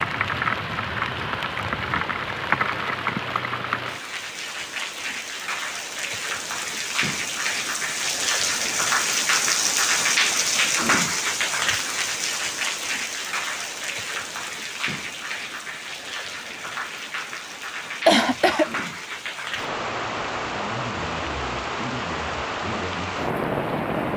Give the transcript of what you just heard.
(no speech)